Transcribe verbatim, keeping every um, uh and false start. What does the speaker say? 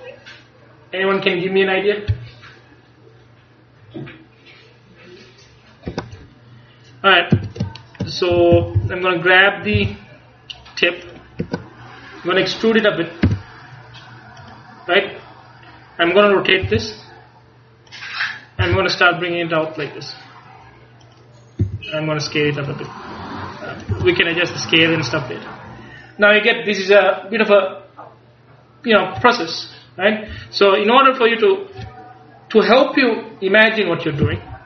Anyone can give me an idea? Alright, so I'm going to grab the tip, I'm going to extrude it a bit, right? I'm going to rotate this, I'm going to start bringing it out like this. I'm going to scale it up a bit. Uh, we can adjust the scale and stuff later. Now you get, this is a bit of a, you know, process, right? So in order for you to, to help you imagine what you're doing,